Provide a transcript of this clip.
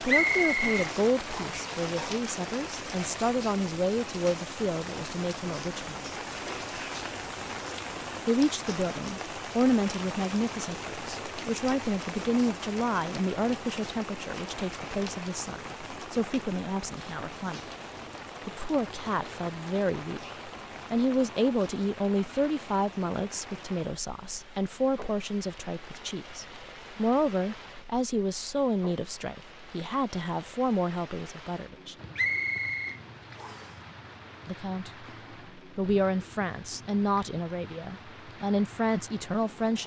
Pinocchio paid a gold piece for the 3 suppers and started on his way toward the field that was to make him a rich man. They reached the building, ornamented with magnificent fruits, which ripen at the beginning of July in the artificial temperature which takes the place of the sun, so frequently absent in our climate. The poor cat felt very weak, and he was able to eat only 35 mullets with tomato sauce and 4 portions of tripe with cheese. Moreover, as he was so in need of strength, he had to have 4 more helpings of butterbitch. The Count, but we are in France and not in Arabia, and in France eternal friendship